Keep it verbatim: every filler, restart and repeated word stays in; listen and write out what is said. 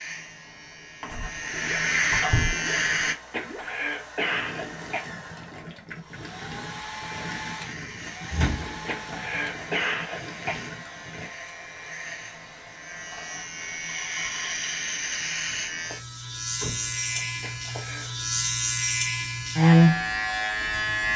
And